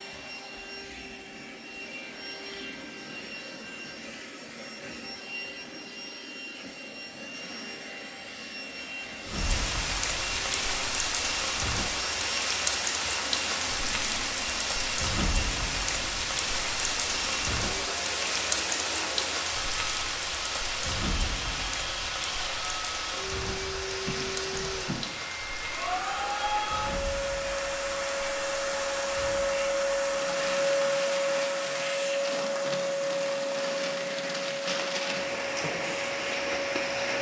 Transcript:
(no speech)